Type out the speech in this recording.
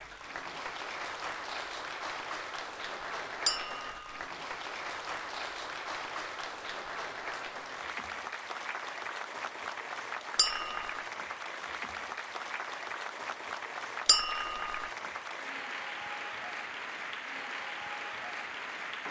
(no speech)